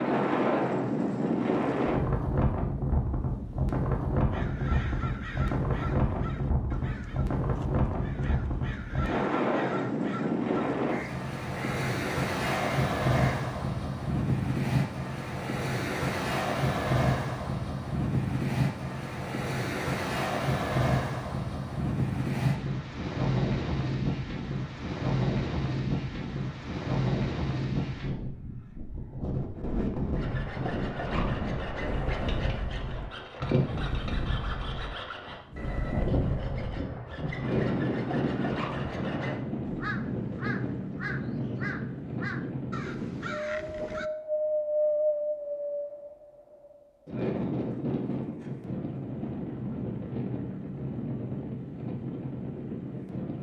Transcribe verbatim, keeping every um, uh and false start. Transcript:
(no speech)